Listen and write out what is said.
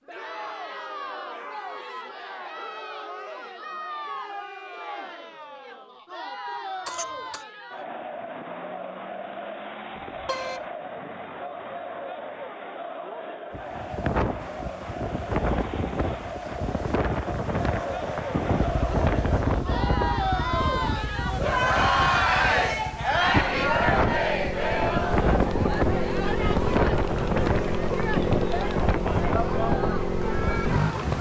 (no speech)